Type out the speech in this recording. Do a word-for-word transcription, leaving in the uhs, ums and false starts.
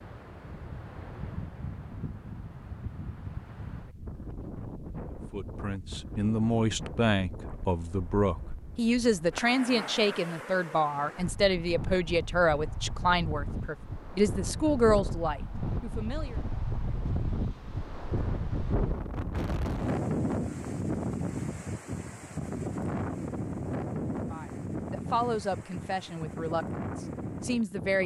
Footprints in the moist bank of the brook. He uses the transient shake in the third bar instead of the appoggiatura which Klindworth prefers. It is the schoolgirl's delight, who familiar... that follows up confession with reluctance. Seems the very